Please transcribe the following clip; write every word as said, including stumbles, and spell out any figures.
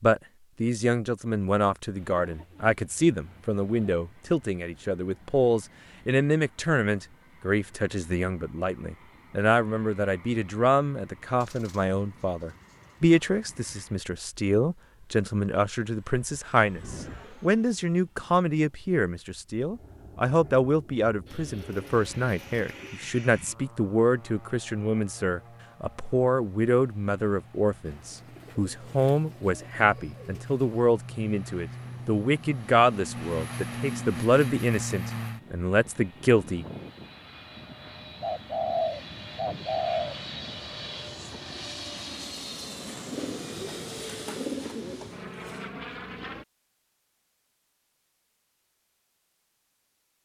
But these young gentlemen went off to the garden. I could see them from the window, tilting at each other with poles. In a mimic tournament, grief touches the young but lightly. And I remember that I beat a drum at the coffin of my own father. "Beatrix, this is Mister Steele, gentleman usher to the Prince's Highness. When does your new comedy appear, Mister Steele? I hope thou wilt be out of prison for the first night. Harry, you should not speak the word to a Christian woman, sir. A poor, widowed mother of orphans, whose home was happy until the world came into it. The wicked, godless world that takes the blood of the innocent and lets the guilty